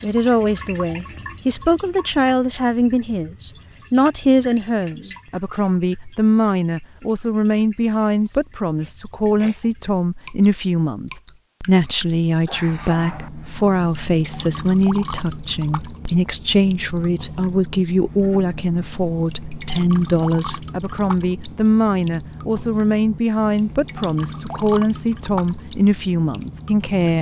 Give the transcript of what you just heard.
It is always the way. He spoke of the child as having been his, not his and hers. Abercrombie, the miner, also remained behind, but promised to call and see Tom in a few months. Naturally, I drew back, for our faces were nearly touching. In exchange for it, I will give you all I can afford, $10. Abercrombie, the miner, also remained behind, but promised to call and see Tom in a few months. In care,